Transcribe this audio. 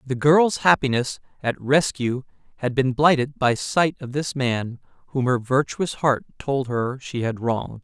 The girl's happiness at rescue had been blighted by sight of this man whom her virtuous heart told her she had wronged.